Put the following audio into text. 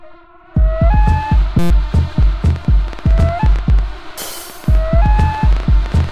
(no speech)